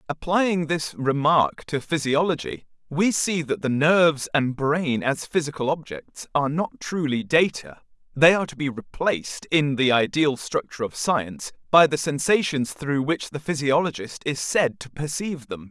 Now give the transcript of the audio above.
Applying this remark to physiology, we see that the nerves and brain as physical objects are not truly data. They are to be replaced in the ideal structure of science by the sensations through which the physiologist is said to perceive them.